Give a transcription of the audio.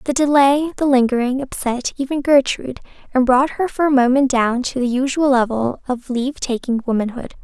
The delay, the lingering, upset even Gertrude and brought her for a moment down to the usual level of leave-taking womanhood.